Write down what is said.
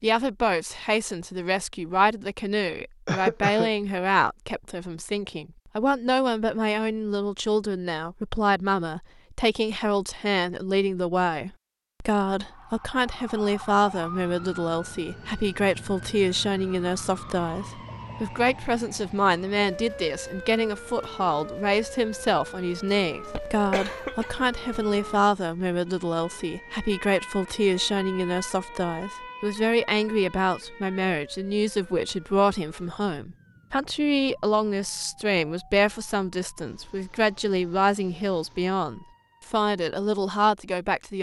The other boats hastened to the rescue, righted the canoe, and by bailing her out, kept her from sinking. "I want no one but my own little children now," replied Mama, taking Harold's hand and leading the way. "God, our kind Heavenly Father," murmured little Elsie, happy, grateful tears shining in her soft eyes. With great presence of mind, the man did this, and getting a foothold, raised himself on his knees. "God, our kind Heavenly Father," murmured little Elsie, happy, grateful tears shining in her soft eyes. He was very angry about my marriage, the news of which had brought him from home. Country along this stream was bare for some distance, with gradually rising hills beyond. I find it a little hard to go back to the